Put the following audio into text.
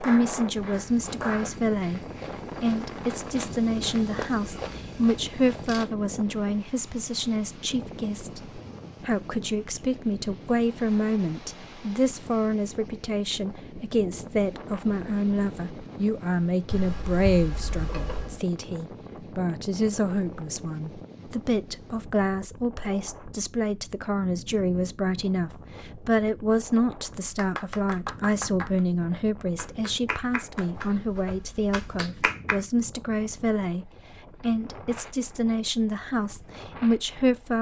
The messenger was Mr. Grey's valet, and its destination the house in which her father was enjoying his position as chief guest. How could you expect me to weigh for a moment this foreigner's reputation against that of my own lover? "You are making a brave struggle," said he, "but it is a hopeless one." The bit of glass or paste displayed to the coroner's jury was bright enough, but it was not the star of light I saw burning on her breast as she passed me on her way to the alcove. It was Mr. Grey's valet, and its destination the house in which her father